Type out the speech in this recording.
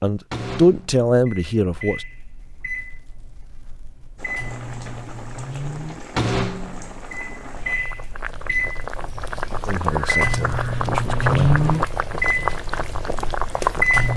And don't tell anybody here of what's... which was killer.